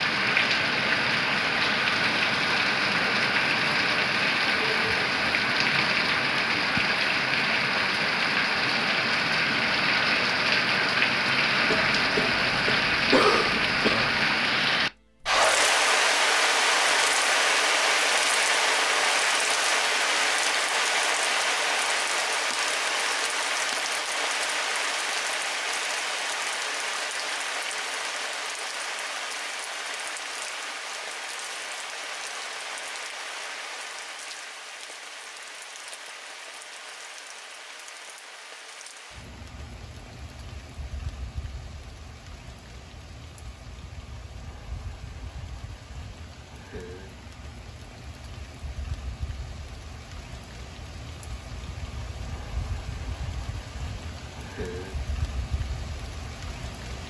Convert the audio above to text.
(no speech)